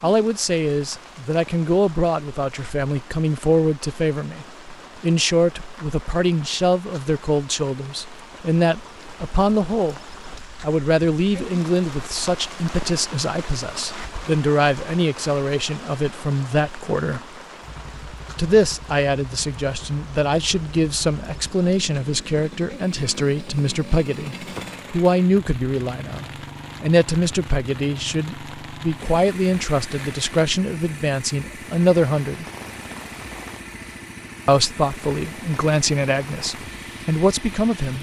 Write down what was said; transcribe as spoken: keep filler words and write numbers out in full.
All I would say is that I can go abroad without your family coming forward to favor me. In short, with a parting shove of their cold shoulders, and that, upon the whole, I would rather leave England with such impetus as I possess, than derive any acceleration of it from that quarter. To this I added the suggestion that I should give some explanation of his character and history to Mister Peggotty, who I knew could be relied on, and that to Mister Peggotty should be quietly entrusted the discretion of advancing another hundred. I was thoughtfully and glancing at Agnes. And what's become of him?